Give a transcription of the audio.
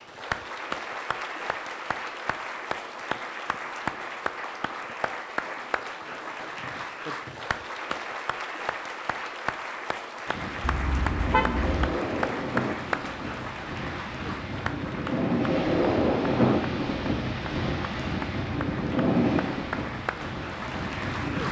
(no speech)